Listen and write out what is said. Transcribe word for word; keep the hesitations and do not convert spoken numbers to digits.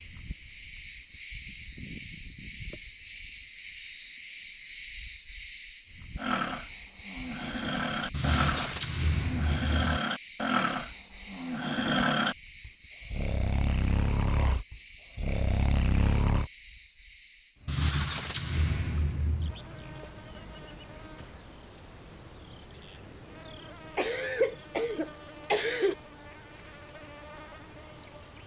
(no speech)